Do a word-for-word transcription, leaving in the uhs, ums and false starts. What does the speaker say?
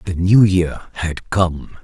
The new year had come.